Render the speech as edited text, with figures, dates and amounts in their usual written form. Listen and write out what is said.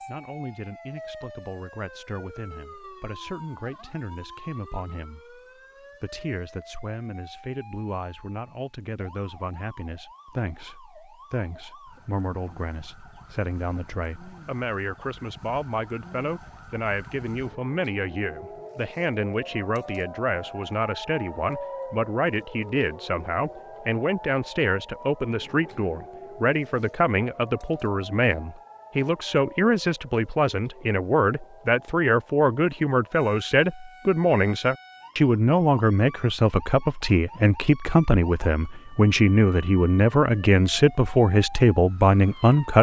Not only did an inexplicable regret stir within him, but a certain great tenderness came upon him. The tears that swam in his faded blue eyes were not altogether those of unhappiness. "Thanks, thanks," murmured Old Grannis, setting down the tray. "A merrier Christmas, Bob, my good fellow, than I have given you for many a year." The hand in which he wrote the address was not a steady one, but write it he did somehow, and went downstairs to open the street door, ready for the coming of the poulterer's man. He looked so irresistibly pleasant, in a word, that 3 or 4 good-humoured fellows said, "Good morning, sir." She would no longer make herself a cup of tea and keep company with him when she knew that he would never again sit before his table binding uncut